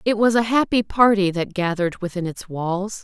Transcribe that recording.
It was a happy party that gathered within its walls.